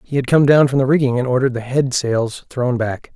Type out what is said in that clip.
He had come down from the rigging and ordered the head sails thrown back.